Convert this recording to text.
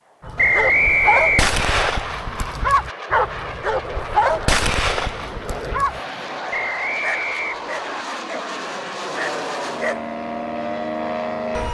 (no speech)